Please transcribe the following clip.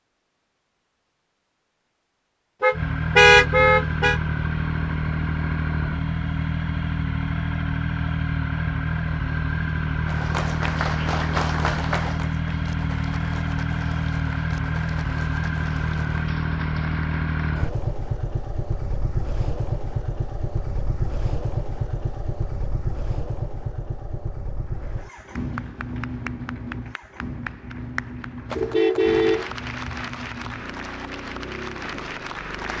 (no speech)